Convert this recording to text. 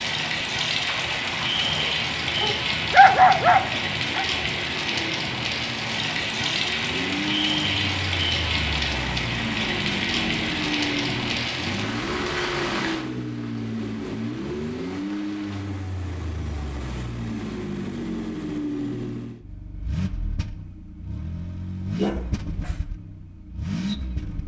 (no speech)